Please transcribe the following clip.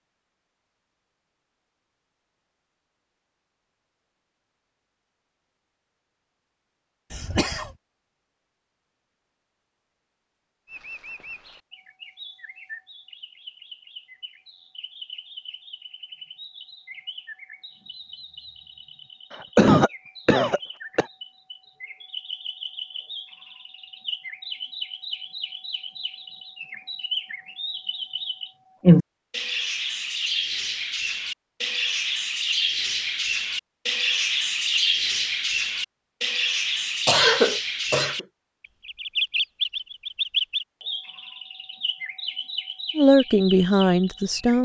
In lurking behind the stone.